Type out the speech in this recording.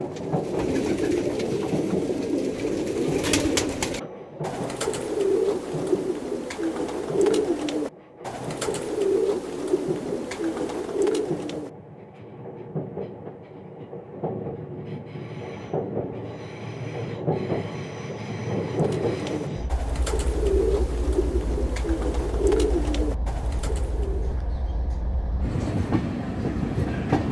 (no speech)